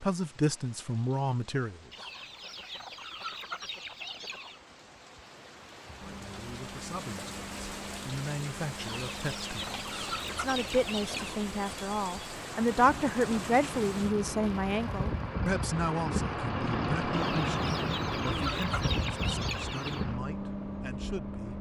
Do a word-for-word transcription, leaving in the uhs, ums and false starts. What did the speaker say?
because of distance from raw materials. Primarily with the southern states and the manufacture of textiles. It's not a bit nice to faint after all, and the doctor hurt me dreadfully when he was setting my ankle. Perhaps now also can be a practical issue of the influence of such study might and should be